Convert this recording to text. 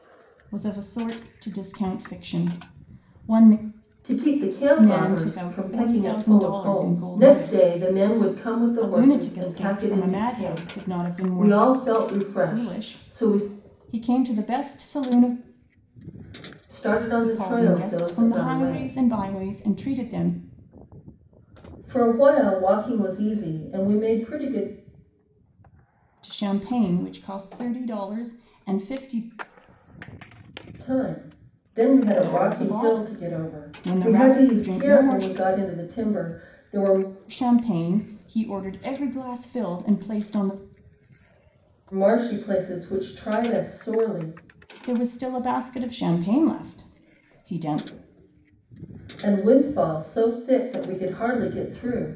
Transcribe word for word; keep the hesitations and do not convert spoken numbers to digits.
was of a sort to discount fiction. One to keep the camp robbers from picking up full of gold. Next day, the men would come with the horses and pack it in the madhouse. Could not have been more we all felt refreshed. Foolish. So we he came to the best saloon of started on the trail guests from the highways and byways and treated them. For a while, walking was easy, and we made pretty good to champagne, which cost thirty dollars and fifty time. Then we had a rocky hill to get over. When the we had to use care when we got into the timber. There were champagne. He ordered every glass filled and placed on the marshy places, which tried us sorely. There was still a basket of champagne left. He danced. And windfall so thick that we could hardly get through.